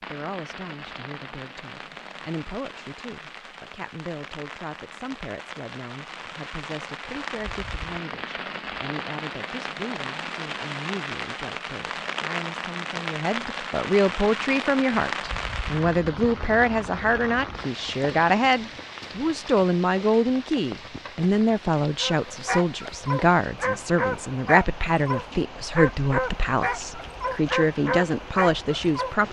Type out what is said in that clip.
They were all astonished to hear the bird talk, and in poetry too. But Cap'n Bill told Trot that some parrots he had known had possessed a pretty fair gift of language, and he added that this blue one was an unusually bright bird. Rhymes come from your head, but real poetry from your heart. And whether the blue parrot has a heart or not, he's sure got a head. Who's stolen my golden key? And then there followed shouts of soldiers and guards and servants, and the rapid pattern of feet was heard throughout the palace. Creature, if he doesn't polish the shoes properly,